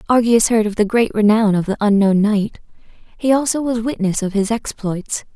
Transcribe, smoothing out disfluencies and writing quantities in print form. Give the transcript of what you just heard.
Argius heard of the great renown of the unknown knight. He also was witness of his exploits.